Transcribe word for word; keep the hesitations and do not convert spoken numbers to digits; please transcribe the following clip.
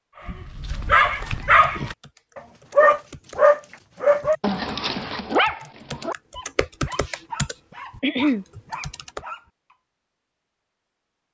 (no speech)